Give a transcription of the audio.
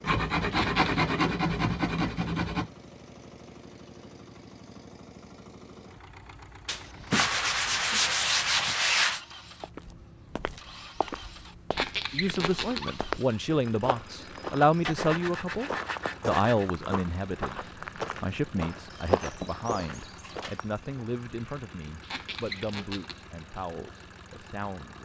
Use of this ointment, 1 shilling the box. Allow me to sell you a couple? The isle was uninhabited. My shipmates I had left behind, and nothing lived in front of me but dumb brutes and fowls, the sounds